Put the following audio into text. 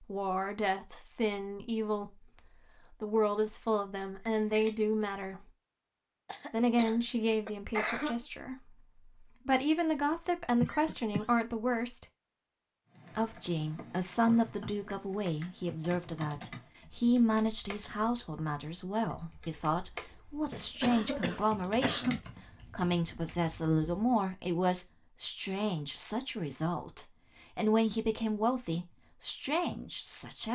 War, death, sin, evil. The world is full of them, and they do matter. Then again, she gave the impatient gesture. But even the gossip and the questioning aren't the worst. Of Jing, a son of the Duke of Wei, he observed that he managed his household matters well. He thought, what a strange conglomeration. Coming to possess a little more, it was strange such a result. And when he became wealthy, strange such